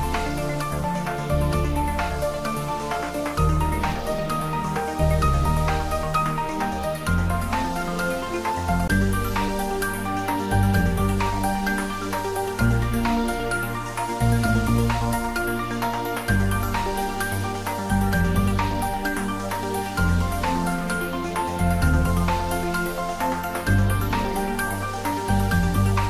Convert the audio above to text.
(no speech)